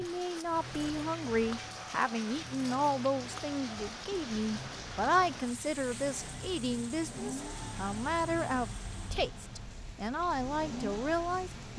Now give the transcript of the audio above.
may not be hungry, having eaten all those things you gave me, but I consider this eating business a matter of taste, and I like to realize